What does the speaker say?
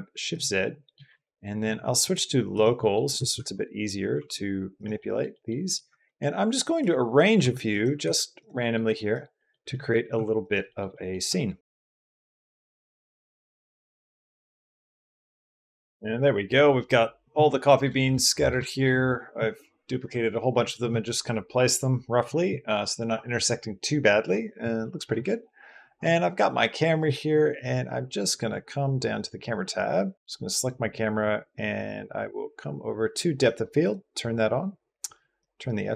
Shift-Z, and then I'll switch to locals just so it's a bit easier to manipulate these. And I'm just going to arrange a few just randomly here to create a little bit of a scene. And there we go. We've got all the coffee beans scattered here. I've duplicated a whole bunch of them and just kind of placed them roughly so they're not intersecting too badly. And it looks pretty good. And I've got my camera here, and I'm just going to come down to the camera tab. Just going to select my camera, and I will come over to depth of field, turn that on, turn the